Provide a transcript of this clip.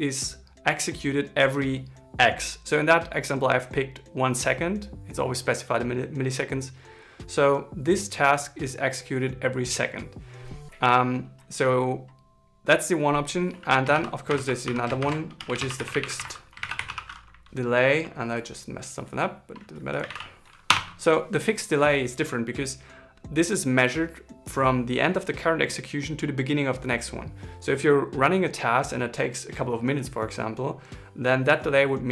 is executed every X. So in that example, I've picked 1 second. It's always specified in milliseconds. So this task is executed every second. So that's the one option. And then of course there's another one, which is the fixed delay. And I just messed something up, but it doesn't matter. So the fixed delay is different because this is measured from the end of the current execution to the beginning of the next one. So if you're running a task and it takes a couple of minutes, for example, then that delay would